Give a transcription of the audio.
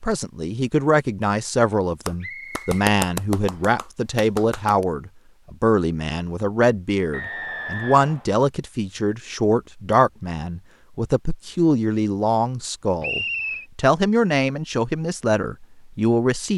Presently he could recognize several of them. The man who had rapped the table at Howard, a burly man with a red beard, and one delicate-featured, short, dark man with a peculiarly long skull. "Tell him your name and show him this letter. You will receive